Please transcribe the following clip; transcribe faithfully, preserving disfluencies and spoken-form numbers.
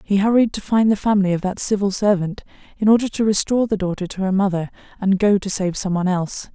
He hurried to find the family of that civil servant in order to restore the daughter to her mother and go to save someone else.